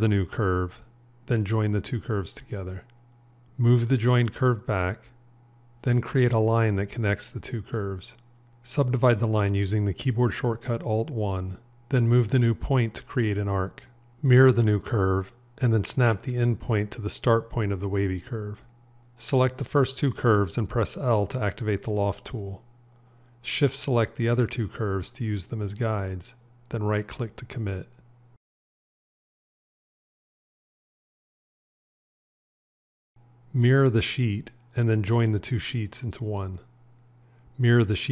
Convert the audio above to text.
the new curve, then join the two curves together. Move the joined curve back, then create a line that connects the two curves. Subdivide the line using the keyboard shortcut Alt-1, then move the new point to create an arc. Mirror the new curve, and then snap the end point to the start point of the wavy curve. Select the first two curves and press L to activate the Loft tool. Shift select the other two curves to use them as guides, then right-click to commit. Mirror the sheet, and then join the two sheets into one. Mirror the sheet